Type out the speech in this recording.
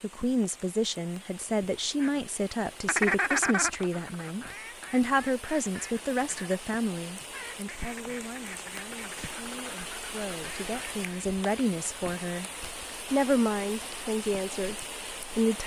The Queen's physician had said that she might sit up to see the Christmas tree that night and have her presents with the rest of the family, and everyone was running to and fro to get things in readiness for her. "Never mind," Pansy answered. In the